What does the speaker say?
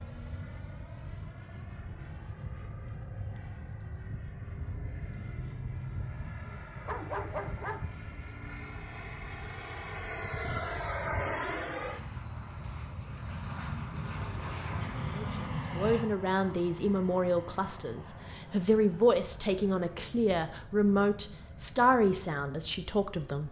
Woven around these immemorial clusters, her very voice taking on a clear, remote, starry sound as she talked of them.